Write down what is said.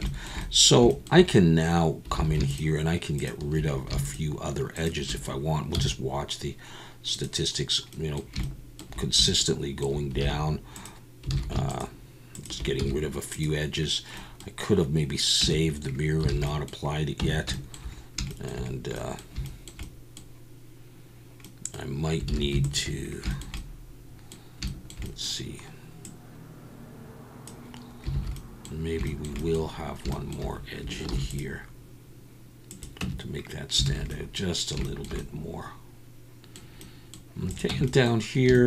So I can now come in here and I can get rid of a few other edges if I want. We'll just watch the statistics, consistently going down. Just getting rid of a few edges. I could have maybe saved the mirror and not applied it yet. And I might need to, let's see, maybe we will have one more edge in here to make that stand out just a little bit more. Okay, and down here